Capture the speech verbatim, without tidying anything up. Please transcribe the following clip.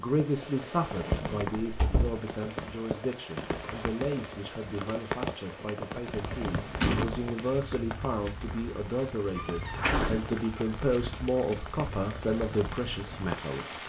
grievously suffered by these exorbitant jurisdictions, and the lace which had been manufactured by the patentees was universally found to be adulterated and to be composed more of copper than of the precious metals.